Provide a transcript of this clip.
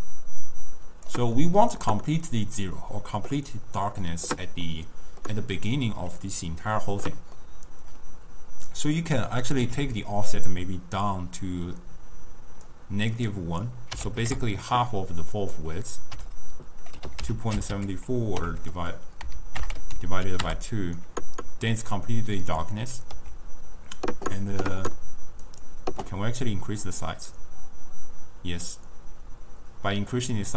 So we want completely zero or complete darkness at the beginning of this entire whole thing. So you can actually take the offset maybe down to -1. So basically half of the fourth width, 2.74 divided by 2. Then it's completely darkness. And can we actually increase the size? Yes. By increasing the size,